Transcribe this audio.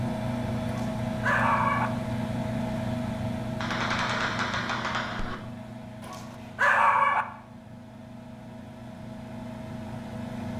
(no speech)